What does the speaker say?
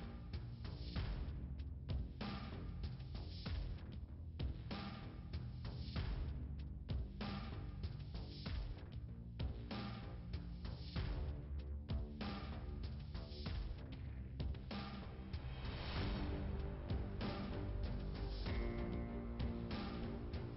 (no speech)